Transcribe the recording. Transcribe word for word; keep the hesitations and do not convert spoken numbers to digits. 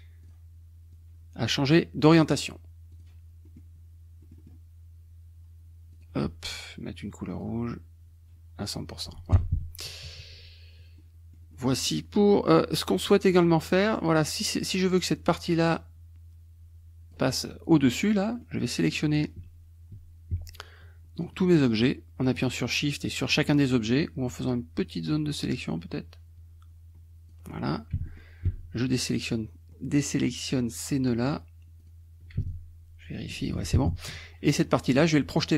à changer d'orientation. Hop, mettre une couleur rouge à cent pour cent. Voilà. Voici pour euh, ce qu'on souhaite également faire. Voilà, si, si je veux que cette partie-là passe au-dessus, là, je vais sélectionner donc tous mes objets en appuyant sur Shift et sur chacun des objets, ou en faisant une petite zone de sélection peut-être. Voilà. Je désélectionne, désélectionne ces nœuds-là. Je vérifie, ouais, c'est bon. Et cette partie-là, je vais le projeter